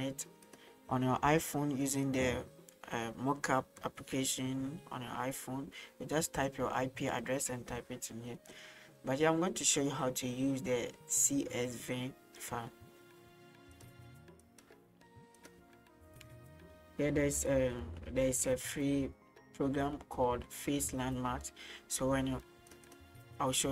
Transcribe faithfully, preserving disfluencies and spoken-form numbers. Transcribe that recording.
it on your iPhone using the uh, mockup application on your iPhone. You just type your I P address and type it in here. But yeah, I'm going to show you how to use the C S V file. Here there's a there's a free program called Face Landmarks. So when you I'll show